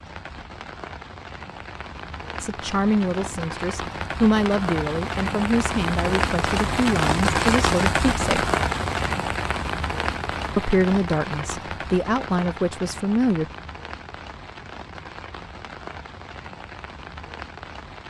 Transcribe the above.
A charming little seamstress, whom I love dearly, and from whose hand I requested a few lines as a sort of keepsake, appeared in the darkness, the outline of which was familiar.